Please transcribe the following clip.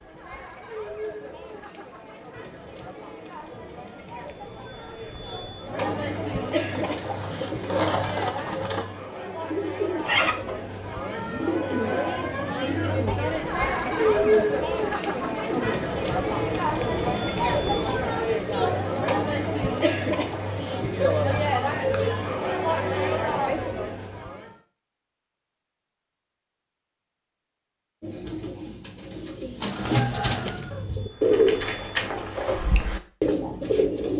(no speech)